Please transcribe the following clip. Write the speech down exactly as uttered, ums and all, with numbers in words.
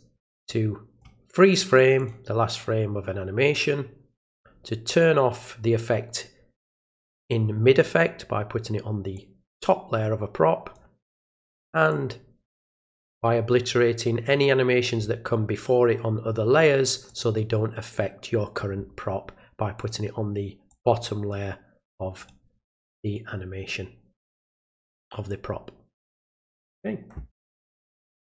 to freeze frame, the last frame of an animation, to turn off the effect in mid effect by putting it on the top layer of a prop, and by obliterating any animations that come before it on other layers so they don't affect your current prop by putting it on the bottom layer of the animation of the prop. Okay.